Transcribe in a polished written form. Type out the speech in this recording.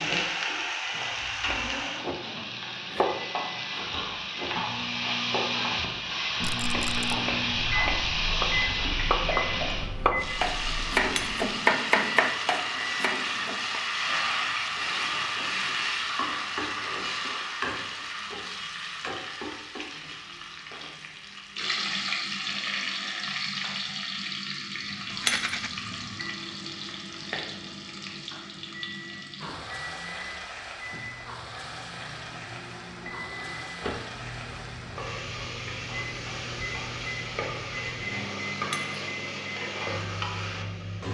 (no speech)